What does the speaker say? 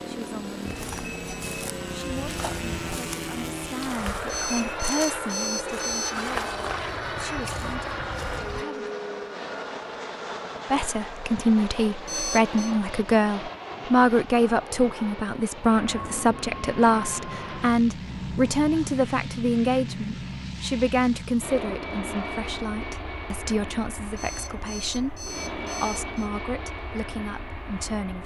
She was on one. She wanted me to understand what kind of person Mr. Thornton was. She was trying to Better, continued he, reddening like a girl. Margaret gave up talking about this branch of the subject at last, and, returning to the fact of the engagement, she began to consider it in some fresh light. As to your chances of exculpation? Asked Margaret, looking up and turning